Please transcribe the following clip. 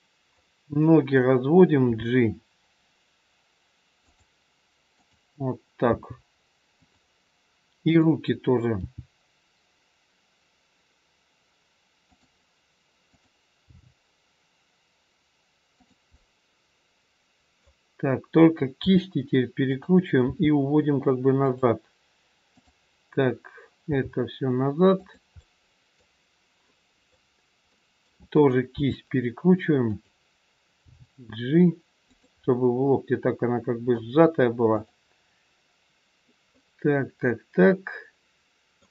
Ноги разводим G. Вот так. И руки тоже. Так, только кисти теперь перекручиваем и уводим как бы назад. Так, это все назад. Тоже кисть перекручиваем. G, чтобы в локте так она как бы сжатая была. Так.